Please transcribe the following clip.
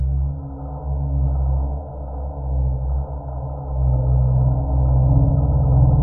(no speech)